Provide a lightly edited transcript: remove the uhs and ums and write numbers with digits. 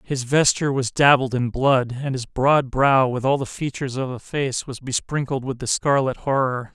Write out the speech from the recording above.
His vesture was dabbled in blood, and his broad brow, with all the features of a face, was besprinkled with the scarlet horror.